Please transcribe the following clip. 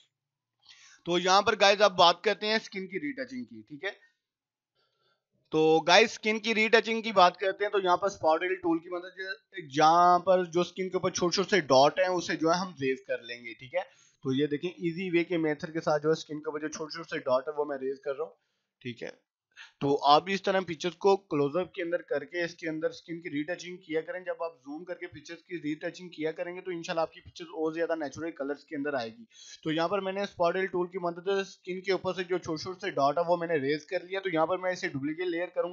तो यहाँ पर गाइस अब बात करते हैं स्किन की रीटचिंग की, ठीक है। तो गाइस स्किन की रीटचिंग की बात करते हैं तो यहाँ पर स्पॉट टूल की मदद से जहाँ पर जो स्किन के ऊपर छोटे छोटे से डॉट हैं उसे जो है हम रेज कर लेंगे, ठीक है। तो ये देखें इजी वे के मेथड के साथ जो है स्किन के ऊपर जो छोटे छोटे से डॉट है वो मैं रेज कर रहा हूँ, ठीक है। तो आप इस तरह पिक्चर्स को क्लोजअप के अंदर करके इसके अंदर स्किन की रीटचिंग किया करें। जब आप जूम करके पिक्चर्स की रीटचिंग किया करेंगे तो इंशाल्लाह आपकी पिक्चर्स और ज्यादा नेचुरल कलर्स के अंदर आएगी। तो यहाँ पर मैंने स्पॉट टूल की मदद से स्किन के ऊपर से जो छोटे छोटे से डॉट है वो मैंने रेज कर लिया। तो यहाँ पर मैं इसे डुप्लीकेट लेयर करूंगा।